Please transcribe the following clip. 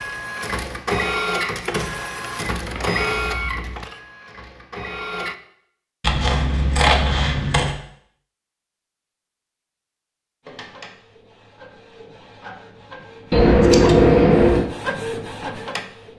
(no speech)